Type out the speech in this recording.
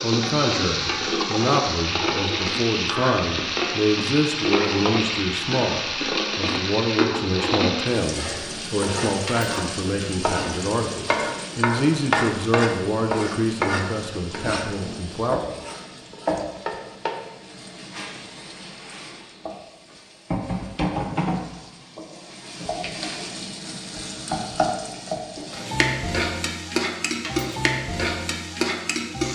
On the contrary, monopoly, as before defined, may exist where an industry is small, as the waterworks in a small town, or a small factory for making patented articles. It is easy to observe the large increase in investment of capital in flowers.